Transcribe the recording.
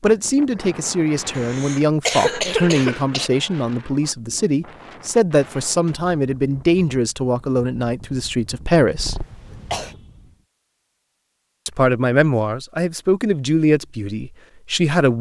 But it seemed to take a serious turn when the young fop, turning the conversation on the police of the city, said that for some time it had been dangerous to walk alone at night through the streets of Paris. As part of my memoirs, I have spoken of Juliet's beauty. She had a